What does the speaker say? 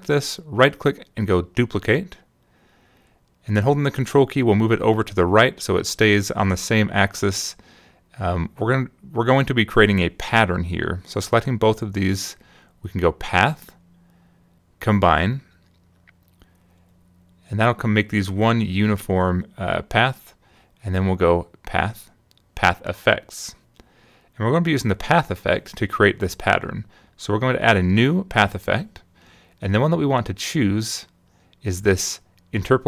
this, right click and go duplicate. And then holding the control key, we'll move it over to the right so it stays on the same axis. We're going to be creating a pattern here. So selecting both of these, we can go Path, Combine, and that'll make these one uniform path. And then we'll go Path, Path Effects. And we're going to be using the Path Effect to create this pattern. So we're going to add a new Path Effect. And the one that we want to choose is this Interpolate